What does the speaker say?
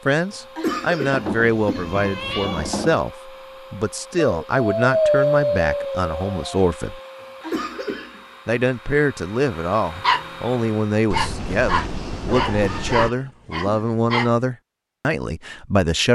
Friends, I'm not very well provided for myself, but still I would not turn my back on a homeless orphan. They didn't appear to live at all, only when they was together, looking at each other, loving one another, nightly by the